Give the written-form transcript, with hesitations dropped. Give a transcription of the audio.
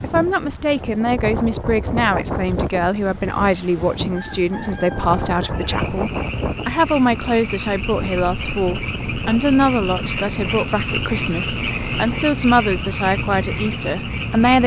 "If I'm not mistaken, there goes Miss Briggs now," exclaimed a girl who had been idly watching the students as they passed out of the chapel. "I have all my clothes that I brought here last fall, and another lot that I brought back at Christmas, and still some others that I acquired at Easter, and they are